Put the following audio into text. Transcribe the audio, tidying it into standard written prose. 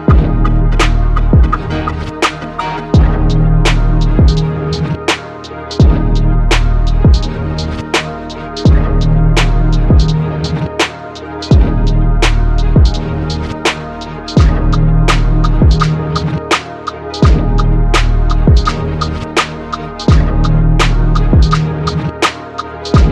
(no speech)